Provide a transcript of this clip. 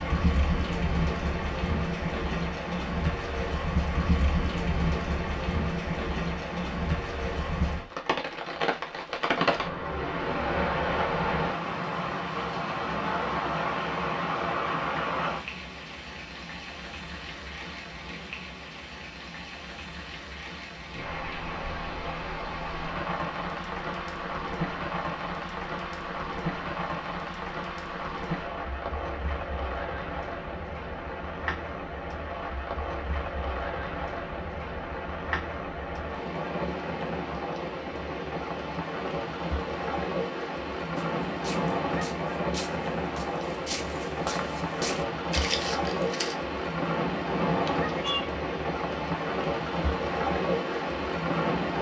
(no speech)